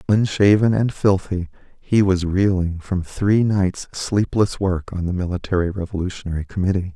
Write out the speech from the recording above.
Unshaven and filthy, he was reeling from 3 nights' sleepless work on the Military Revolutionary Committee.